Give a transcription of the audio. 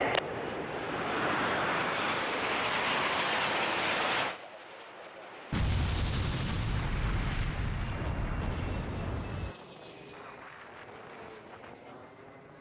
(no speech)